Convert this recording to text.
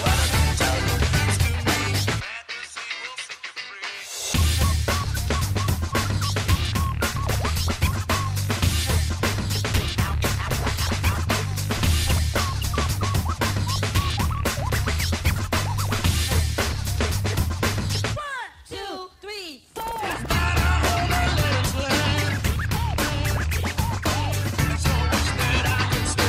(no speech)